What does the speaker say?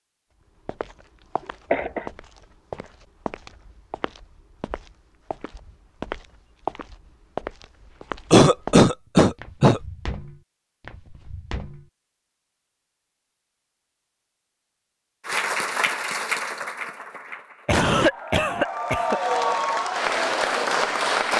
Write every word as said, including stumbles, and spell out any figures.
(no speech)